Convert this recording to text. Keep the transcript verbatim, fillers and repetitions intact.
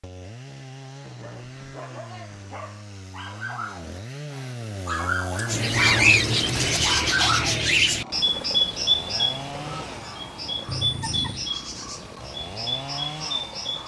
(no speech)